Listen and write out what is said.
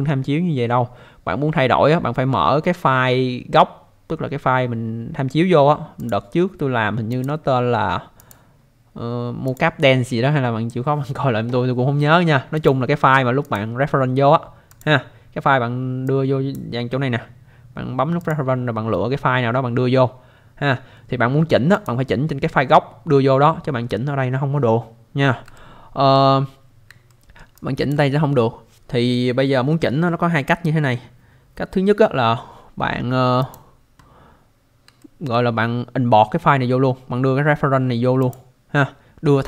tham chiếu như vậy đâu. Bạn muốn thay đổi á, bạn phải mở cái file gốc, tức là cái file mình tham chiếu vô á. Đợt trước tôi làm hình như nó tên là mocap dance gì đó, hay là bạn chịu khó bạn coi lại tôi cũng không nhớ nha. Nói chung là cái file mà lúc bạn reference vô á ha, cái file bạn đưa vô dạng chỗ này nè, bạn bấm nút reference rồi bạn lựa cái file nào đó bạn đưa vô ha. Thì bạn muốn chỉnh á, bạn phải chỉnh trên cái file gốc đưa vô đó, chứ bạn chỉnh ở đây nó không có được nha. Bạn chỉnh đây sẽ không được. Thì bây giờ muốn chỉnh nó có hai cách như thế này. Cách thứ nhất là bạn gọi là bạn import cái file này vô luôn, bạn đưa cái reference này vô luôn ha, đưa